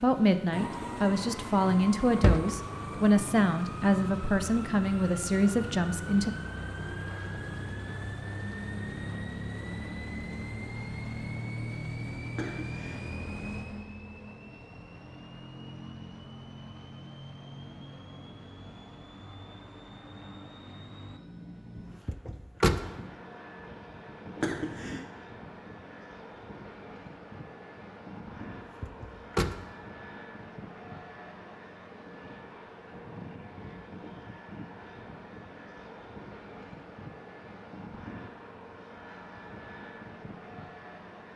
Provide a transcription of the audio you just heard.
About midnight, I was just falling into a doze when a sound, as of a person coming with a series of jumps into